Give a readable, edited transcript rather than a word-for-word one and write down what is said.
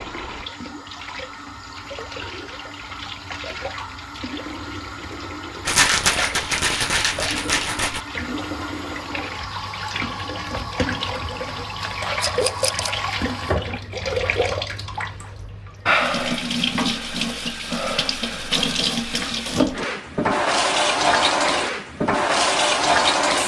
(no speech)